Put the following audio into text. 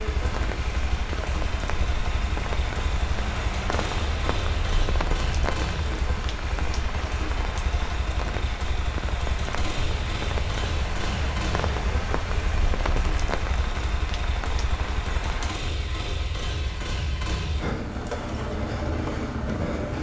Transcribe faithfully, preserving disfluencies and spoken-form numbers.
(no speech)